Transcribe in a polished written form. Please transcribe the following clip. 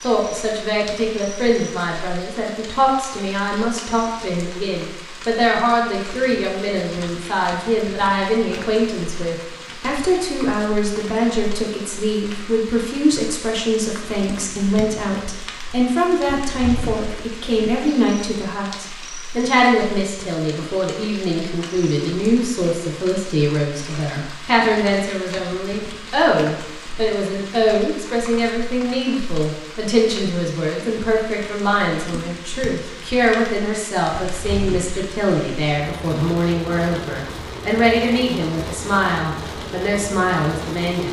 thought such a very particular friend of my brother's that if he talks to me, I must talk to him again. But there are hardly 3 young men in the room besides him that I have any acquaintance with. After 2 hours, the badger took its leave with profuse expressions of thanks and went out, and from that time forth it came every night to the hut. And chatting with Miss Tilney before the evening concluded, a new source of felicity arose to her. Catherine's answer was only, "Oh," but it was an "oh" expressing everything needful, attention to his words and perfect reliance on their truth, pure within herself of seeing Mr. Tilney there before the morning were over, and ready to meet him with a smile, but no smile was demanded.